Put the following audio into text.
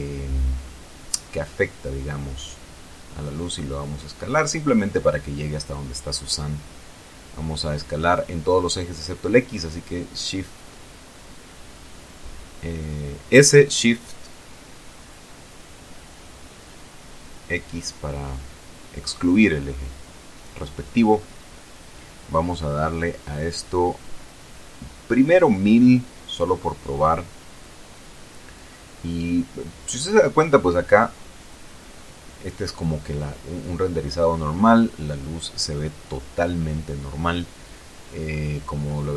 que afecta, digamos, a la luz, y lo vamos a escalar simplemente para que llegue hasta donde está Susan. Vamos a escalar en todos los ejes excepto el X, así que Shift S, Shift X para excluir el eje respectivo. Vamos a darle a esto primero 1000 solo por probar, y si usted se da cuenta, pues acá este es como que un renderizado normal, la luz se ve totalmente normal, como lo